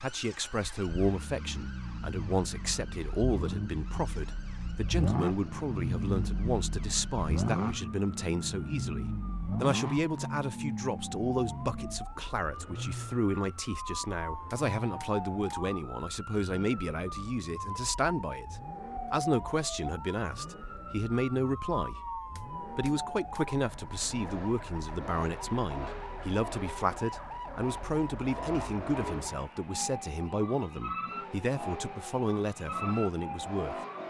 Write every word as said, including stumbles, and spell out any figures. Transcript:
Had she expressed her warm affection and at once accepted all that had been proffered, the gentleman would probably have learnt at once to despise that which had been obtained so easily. Then I shall be able to add a few drops to all those buckets of claret which you threw in my teeth just now. As I haven't applied the word to anyone, I suppose I may be allowed to use it and to stand by it. As no question had been asked, he had made no reply. But he was quite quick enough to perceive the workings of the baronet's mind. He loved to be flattered, and was prone to believe anything good of himself that was said to him by one of them. He therefore took the following letter for more than it was worth.